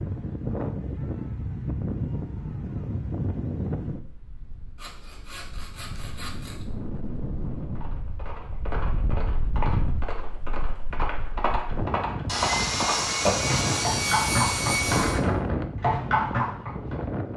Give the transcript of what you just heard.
(no speech)